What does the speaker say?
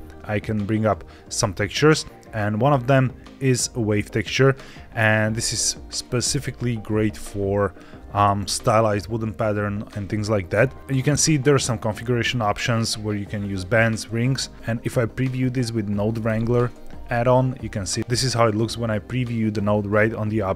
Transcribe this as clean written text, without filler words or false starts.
I can bring up some textures, and one of them is a wave texture, and this is specifically great for stylized wooden pattern and things like that. You can see there are some configuration options where you can use bands, rings, and if I preview this with Node Wrangler add-on, you can see this is how it looks when I preview the node right on the